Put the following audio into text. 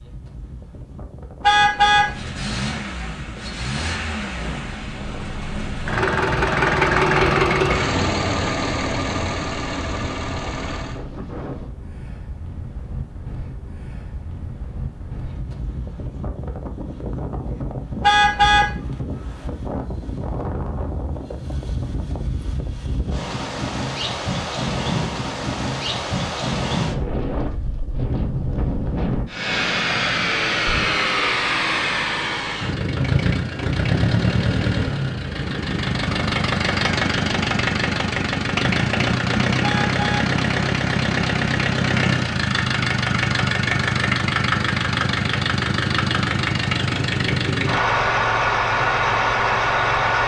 (no speech)